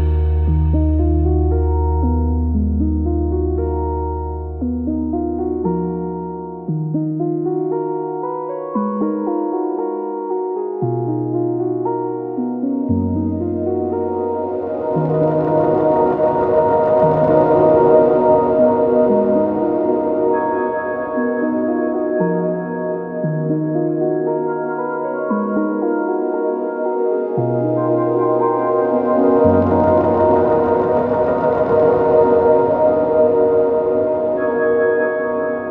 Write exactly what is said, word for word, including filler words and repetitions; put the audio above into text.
(no speech)